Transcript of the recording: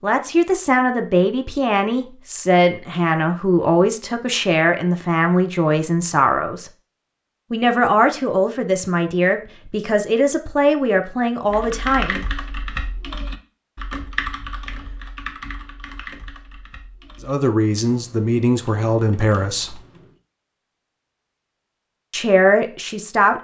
"Let's hear the sound of the baby peony," said Hannah, who always took a share in the family joys and sorrows. "We never are too old for this, my dear, because it is a play we are playing all the time." Other reasons the meetings were held in Paris. Chair, she stopped